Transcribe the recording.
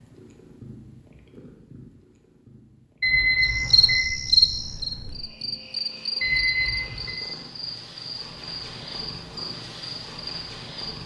(no speech)